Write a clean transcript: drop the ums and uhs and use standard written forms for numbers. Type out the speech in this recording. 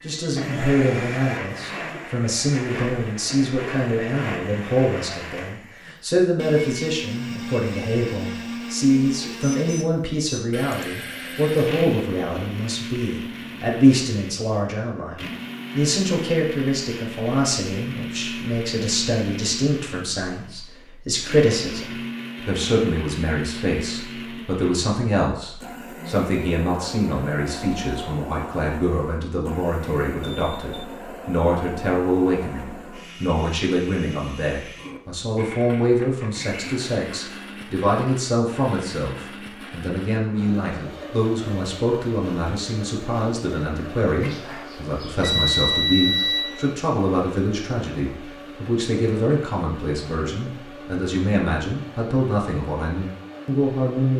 Just does a comparative analysis from a single bone and sees what kind of animal that whole must have been. So the metaphysician, according to Hegel, sees from any one piece of reality what the whole of reality must be, at least in its large outline. The essential characteristic of philosophy, which makes it a study distinct from science, is criticism. There certainly was Mary's face, but there was something else. Something he had not seen on Mary's features when the white-clad girl entered the laboratory with the doctor, nor at her terrible awakening, nor when she lay rimming on the bed. I saw the form waver from sex to sex, dividing itself from itself, and then again reunited. Those whom I spoke to on the matter seemed surprised that an antiquarian, as I profess myself to be, should trouble about a village tragedy, of which they gave a very commonplace version, and as you may imagine, I told nothing of what I knew.